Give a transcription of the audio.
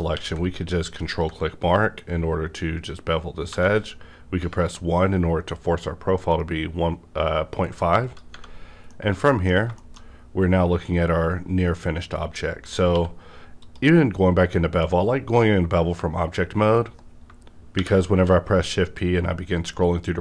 selection, we could just control-click mark in order to just bevel this edge. We could press 1 in order to force our profile to be 1.5. And from here, we're now looking at our near finished object. So even going back into bevel, I like going into bevel from object mode, because whenever I press Shift P and I begin scrolling through the